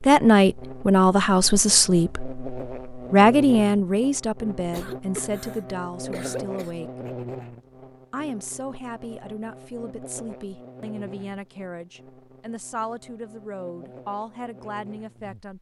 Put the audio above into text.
That night, when all the house was asleep, Raggedy Ann raised up in bed and said to the dolls who were still awake, "I am so happy I do not feel a bit sleepy." In a Vienna carriage, and the solitude of the road all had a gladdening effect on